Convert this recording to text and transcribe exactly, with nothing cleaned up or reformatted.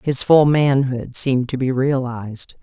His full manhood seemed to be realized.